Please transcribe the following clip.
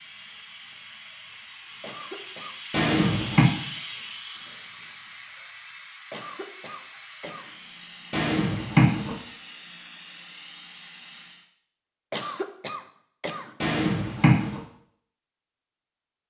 (no speech)